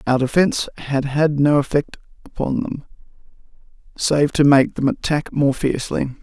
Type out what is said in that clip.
Our defence had had no effect upon them, save to make them attack more fiercely.